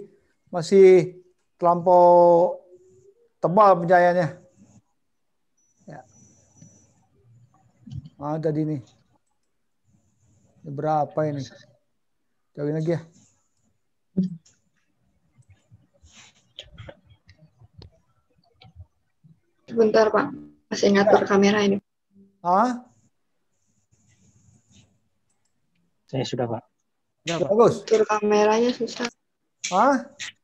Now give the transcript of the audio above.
masih terlampau tebal pencahayaannya. Ya. Ada di ini. Ini berapa ini? Jauhin lagi ya. Sebentar Pak, masih ngatur kamera ini. Saya sudah Pak. Ya, bagus. Ngatur kameranya susah.